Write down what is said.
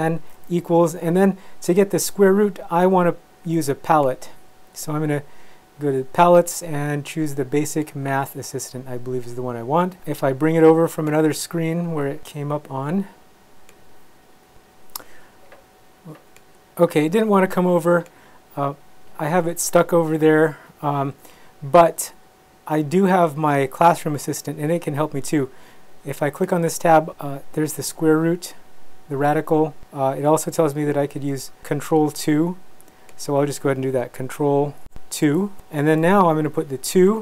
and equals, and then to get the square root I want to use a palette. So I'm going to go to palettes and choose the basic math assistant, I believe is the one I want. If I bring it over from another screen where it came up on, okay, it didn't want to come over. I have it stuck over there, but I do have my classroom assistant and it can help me too. If I click on this tab, there's the square root, the radical. It also tells me that I could use Control 2, so I'll just go ahead and do that, Control 2, and then now I'm going to put the 2